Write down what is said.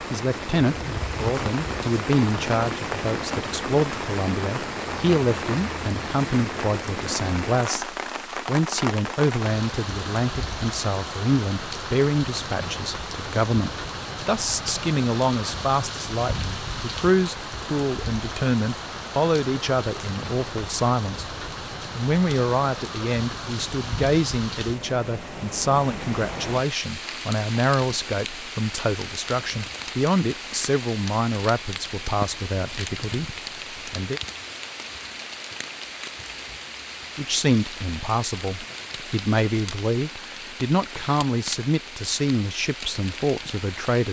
His lieutenant, Broughton, who had been in charge of the boats that explored the Columbia, here left him and accompanied Quadra to San Blas, whence he went overland to the Atlantic and sailed for England, bearing despatches to the government. Thus skimming along as fast as lightning, the crews, cool and determined, followed each other in awful silence, and when we arrived at the end we stood gazing at each other in silent congratulation on our narrow escape from total destruction. Beyond it, several minor rapids were passed without difficulty, and which seemed impassable, it may be believed, did not calmly submit to seeing the ships and forts of the traders